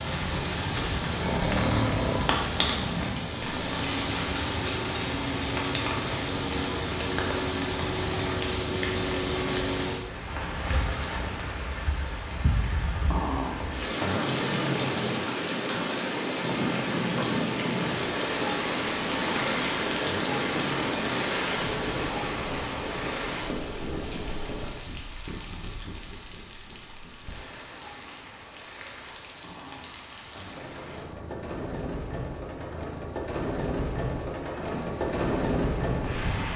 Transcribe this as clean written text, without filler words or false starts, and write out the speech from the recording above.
(no speech)